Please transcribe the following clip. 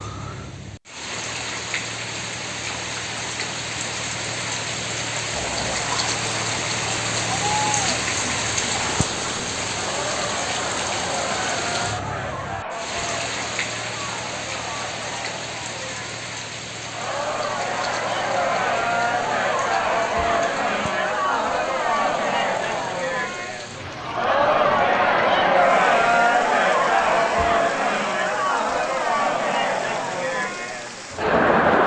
(no speech)